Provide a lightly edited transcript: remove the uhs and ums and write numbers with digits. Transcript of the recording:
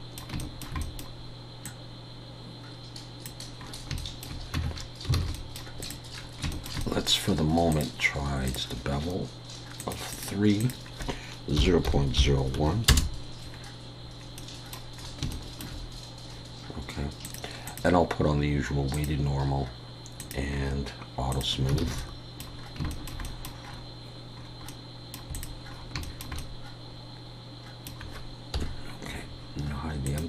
Let's for the moment try just a bevel of 3, 0.01. Okay, and I'll put on the usual weighted normal and auto smooth. Okay, and hide the